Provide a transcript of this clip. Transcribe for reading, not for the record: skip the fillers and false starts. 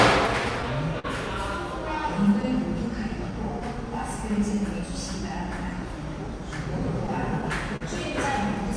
(no speech)